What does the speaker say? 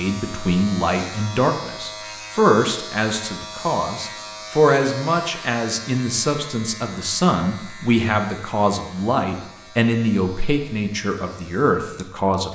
between light and darkness. First, as to the cause, for as much as in the substance of the sun we have the cause of light, and in the opaque nature of the earth the cause of